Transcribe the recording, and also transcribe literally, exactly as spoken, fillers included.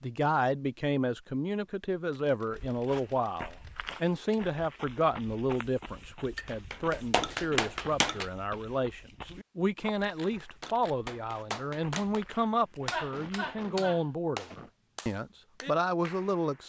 The guide became as communicative as ever in a little while, and seemed to have forgotten the little difference which had threatened a serious rupture in our relations. "We can at least follow the Islander, and when we come up with her you can go on board of her." "Yes; but I was a little excited.